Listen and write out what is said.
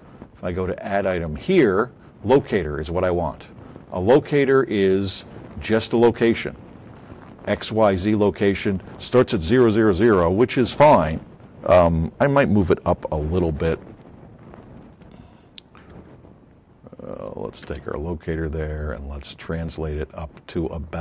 If I go to add item here, locator is what I want. A locator is just a location. XYZ location starts at 000, which is fine. I might move it up a little bit. Let's take our locator there and let's translate it up to about